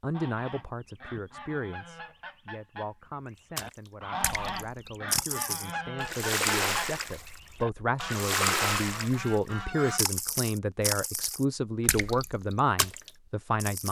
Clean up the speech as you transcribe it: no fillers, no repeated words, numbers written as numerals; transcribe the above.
undeniable parts of pure experience. Yet, while common sense and what I call radical empiricism stand for their view of objective, both rationalism and the usual empiricism claim that they are exclusively the work of the mind, the finite mind.